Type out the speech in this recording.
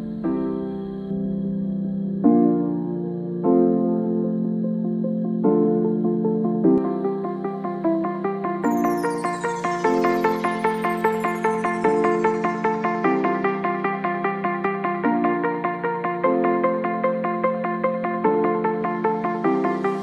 (no speech)